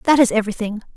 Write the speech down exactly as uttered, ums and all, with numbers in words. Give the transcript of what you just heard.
That is everything.